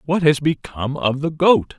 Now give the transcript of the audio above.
What has become of the goat?